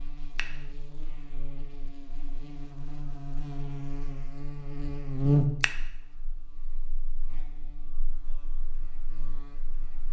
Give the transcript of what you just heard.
(no speech)